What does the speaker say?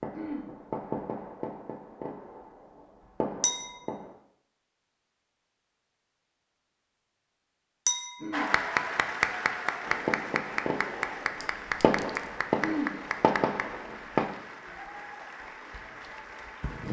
(no speech)